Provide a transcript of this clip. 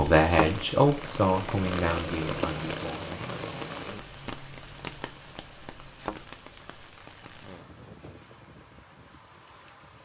the hedge. Oh, so coming down here by default.